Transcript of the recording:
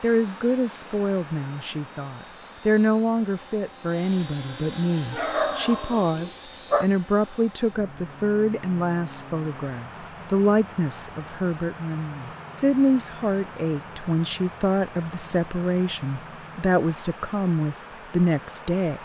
They're as good as spoiled now, she thought. They're no longer fit for anybody but me. She paused and abruptly took up the third and last photograph, the likeness of Herbert Linley. Sidney's heart ached when she thought of the separation that was to come with the next day.